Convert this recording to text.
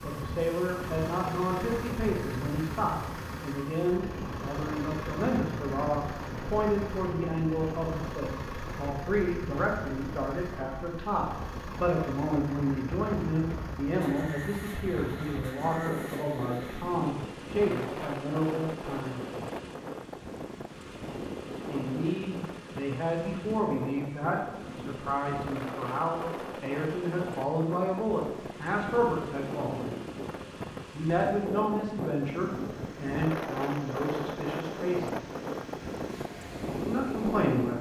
But the sailor had not gone 50 paces when he stopped, and again, gathering up tremendous hurrah, pointed toward the angle of the cliff. All three directly darted after Todd, but at the moment when they joined him, the animal had disappeared into the water of a large pond, shaded by noble pines. Indeed, they had before believed that, surprised in the corral, Ayrton had fallen by a bullet, as Herbert had fallen. He met with no misadventure, and found no suspicious traces. Do not complain, my